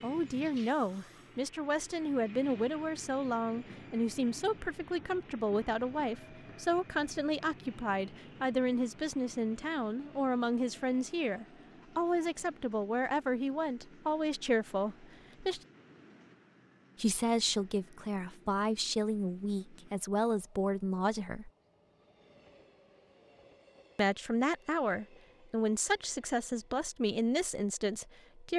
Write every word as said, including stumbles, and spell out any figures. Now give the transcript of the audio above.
Oh dear, no. Mister Weston, who had been a widower so long, and who seemed so perfectly comfortable without a wife, so constantly occupied, either in his business in town, or among his friends here, always acceptable wherever he went, always cheerful. Mister She says she'll give Clara five shilling a week, as well as board and lodge her. Match from that hour, and when such success has blessed me in this instance, dear